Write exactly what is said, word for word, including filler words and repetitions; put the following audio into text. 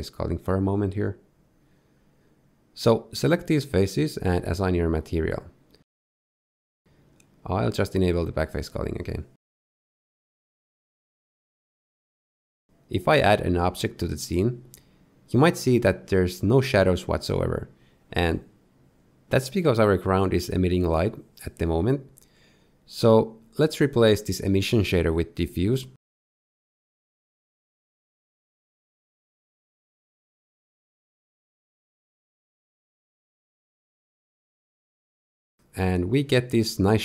It's calling for a moment here. So select these faces and assign your material. I'll just enable the backface calling again. If I add an object to the scene, you might see that there's no shadows whatsoever. And that's because our ground is emitting light at the moment. So let's replace this emission shader with diffuse. And we get this nice